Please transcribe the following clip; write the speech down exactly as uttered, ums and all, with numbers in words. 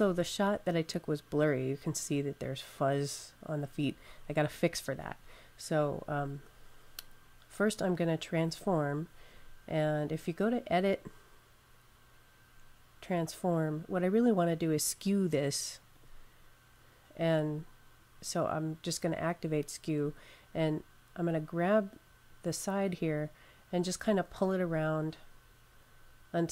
So the shot that I took was blurry. You can see that there's fuzz on the feet. I got a fix for that. So um, first I'm going to transform, and if you go to edit, transform, what I really want to do is skew this, and so I'm just going to activate skew, and I'm going to grab the side here and just kind of pull it around